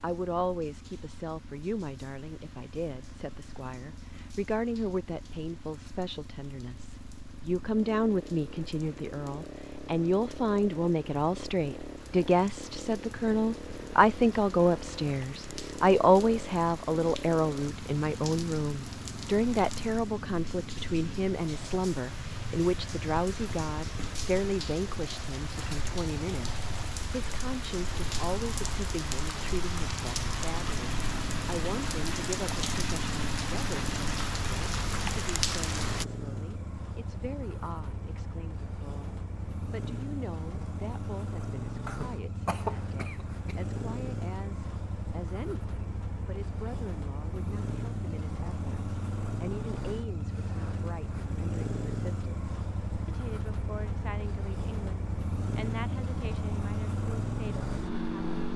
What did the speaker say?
"I would always keep a cell for you, my darling, if I did," said the squire, regarding her with that painful, special tenderness. "You come down with me," continued the Earl, "and you'll find we'll make it all straight." "De Guest," said the Colonel, "I think I'll go upstairs. I always have a little arrowroot in my own room." During that terrible conflict between him and his slumber, in which the drowsy god fairly vanquished him for some 20 minutes, his conscience was always accusing him of treating his guest badly. "I want him to give up his professional endeavors," to be saying slowly. "It's very odd," exclaimed the Earl. "But do you know, that bull has been as quiet since that day, as quiet as anything. But his brother-in-law would not help him in his efforts, and even Ames was not right in rendering him assistance." Hesitated before deciding to leave England, and that hesitation might have proved fatal.